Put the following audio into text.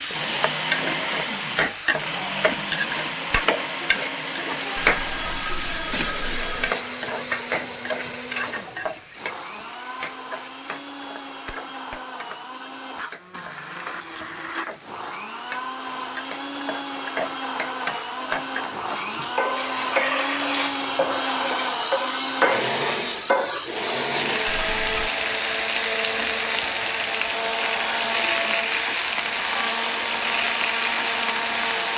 (no speech)